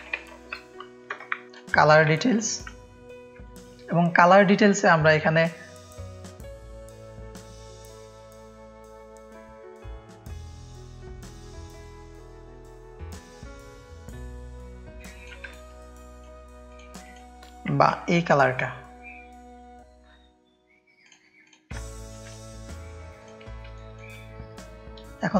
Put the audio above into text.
colour details এবং colour ডিটেইলসে আমরা এখানে বা এই কালারটা এখন